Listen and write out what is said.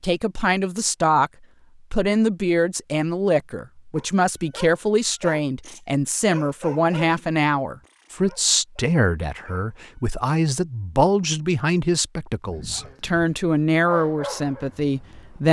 take a pint of the stock, put in the beards and the liquor, which must be carefully strained, and simmer for 1/2 an hour. Fritz stared at her with eyes that bulged behind his spectacles. Turn to a narrower sympathy,